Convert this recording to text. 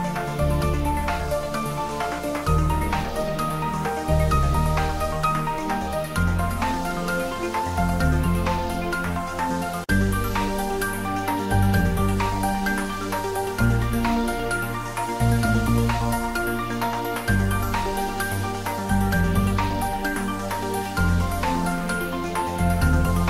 (no speech)